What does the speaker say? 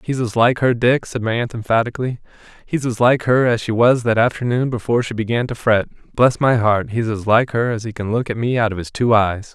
"He's as like her, Dick," said my aunt emphatically. "He's as like her as she was that afternoon before she began to fret. Bless my heart, he's as like her as he can look at me out of his 2 eyes."